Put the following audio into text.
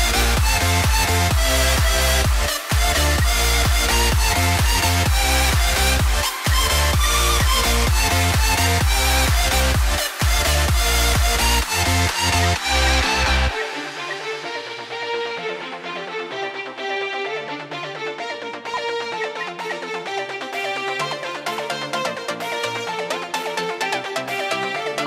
(no speech)